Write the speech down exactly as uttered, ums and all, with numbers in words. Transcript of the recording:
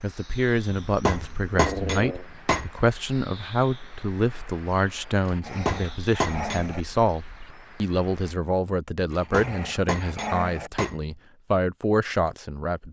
As the piers and abutments progressed in height, the question of how to lift the large stones into their positions had to be solved. He leveled his revolver at the dead leopard and, shutting his eyes tightly, fired four shots in rapid